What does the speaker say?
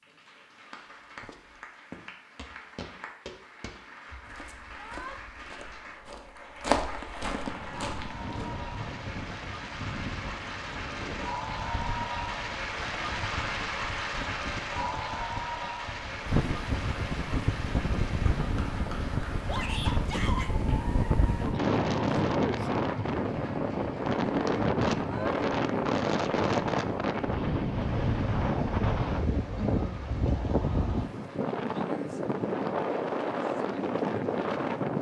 (no speech)